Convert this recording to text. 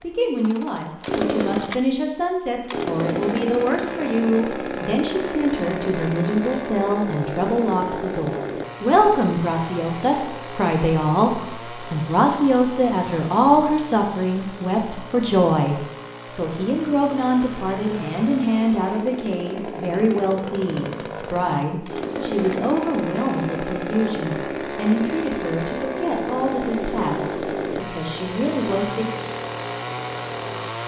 Begin when you like, but you must finish at sunset, or it will be the worse for you." Then she sent her to her miserable cell, and treble locked the door. "Welcome, Graciosa!" cried they all. And Graciosa, after all her sufferings, wept for joy. So he and Grognon departed hand in hand out of the cave, very well pleased. His bride, she was overwhelmed with confusion, and entreated her to forget all that had passed, because she really was